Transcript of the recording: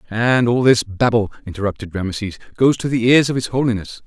And all this babble, interrupted Rameses, goes to the ears of His Holiness.